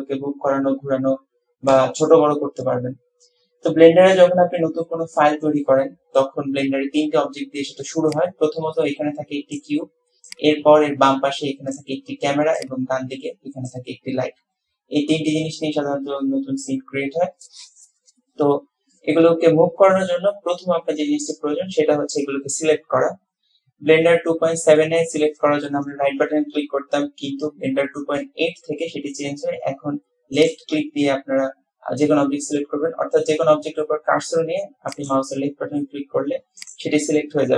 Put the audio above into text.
Move করানো, ঘোরানো বা ছোট বড় করতে পারবেন। তো ব্লেন্ডারে যখন আপনি নতুন কোনো ফাইল তৈরি করেন তখন ব্লেন্ডারে 3টে অবজেক্ট দিয়ে সেটা শুরু হয়। প্রথমত এখানে থাকে একটি কিউব, এরপর এর বাম পাশে এখানে থাকে একটি ক্যামেরা এবং ডান দিকে এখানে থাকে একটি লাইট। এই 3টি জিনিস নিয়ে সাধারণত নতুন সিন ক্রিয়েট হয়। তো এগুলোকে মুভ করানোর জন্য প্রথম আপনার যে জিনিসটি প্রয়োজন সেটা হচ্ছে এগুলোকে সিলেক্ট করা। ব্লেন্ডার 2.7 এ সিলেক্ট করার জন্য আমরা রাইট বাটনে ক্লিক করতাম, কিন্তু ব্লেন্ডার 2.8 থেকে সেটি চেঞ্জ হয়ে এখন লেফট ক্লিক দিয়ে আপনারা যে কোনো অবজেক্ট সিলেক্ট করবেন, অর্থাৎ যে কোনো অবজেক্টের উপর কার্সর নিয়ে আপনি মাউসের লেফট বাটনে ক্লিক করলে সেটি সিলেক্ট হয়ে যাবে।